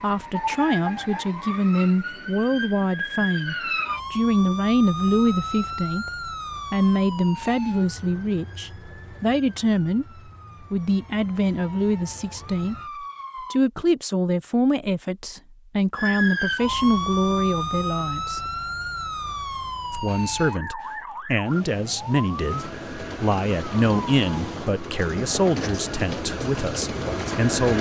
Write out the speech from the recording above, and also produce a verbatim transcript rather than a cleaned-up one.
after triumphs which had given them worldwide fame during the reign of Louis the fifteenth and made them fabulously rich, they determined, with the advent of Louis the sixteenth, to eclipse all their former efforts and crown the professional glory of their lives. One servant, and, as many did, lie at no inn, but carry a soldier's tent with us, and so